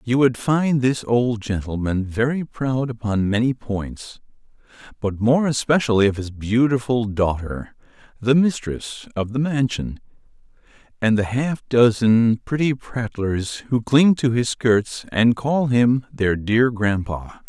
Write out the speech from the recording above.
You would find this old gentleman very proud upon many points, but more especially of his beautiful daughter, the mistress of the mansion, and the half-dozen pretty prattlers who cling to his skirts and call him their dear grandpa.